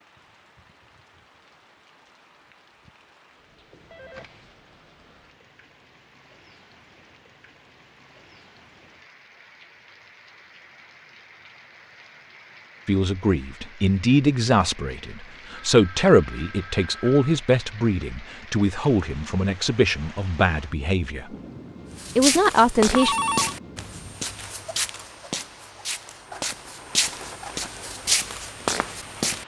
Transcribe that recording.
Feels aggrieved, indeed exasperated, so terribly it takes all his best breeding to withhold him from an exhibition of bad behavior. It was not ostentatious.